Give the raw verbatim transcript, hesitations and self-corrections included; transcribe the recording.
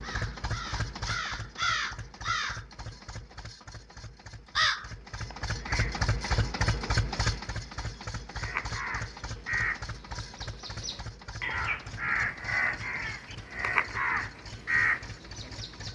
(no speech)